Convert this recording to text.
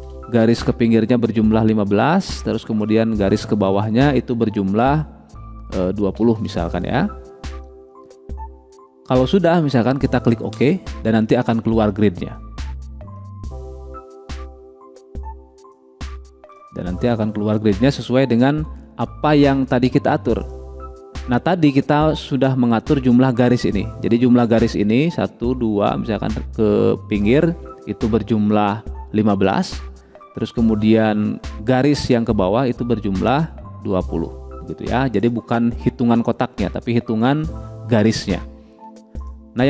garis ke pinggirnya berjumlah 15, terus kemudian garis ke bawahnya itu berjumlah 20 misalkan ya. Kalau sudah, misalkan kita klik OK dan nanti akan keluar gridnya. Dan nanti akan keluar gridnya sesuai dengan apa yang tadi kita atur. Nah, tadi kita sudah mengatur jumlah garis ini. Jadi jumlah garis ini 1, 2 misalkan ke pinggir itu berjumlah 15. Terus kemudian garis yang ke bawah itu berjumlah 20 gitu ya. Jadi bukan hitungan kotaknya tapi hitungan garisnya. Nah,